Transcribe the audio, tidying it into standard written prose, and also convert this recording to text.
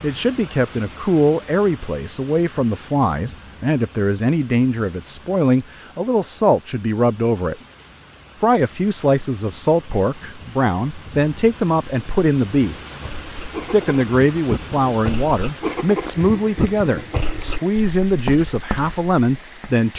It should be kept in a cool, airy place away from the flies, and if there is any danger of it spoiling, a little salt should be rubbed over it. Fry a few slices of salt pork, brown, then take them up and put in the beef. Thicken the gravy with flour and water, mix smoothly together, squeeze in the juice of half a lemon, then